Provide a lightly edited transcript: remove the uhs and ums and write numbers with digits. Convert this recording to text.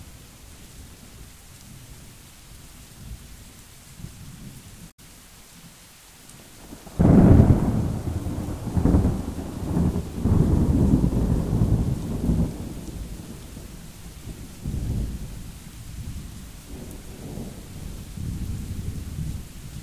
(no speech)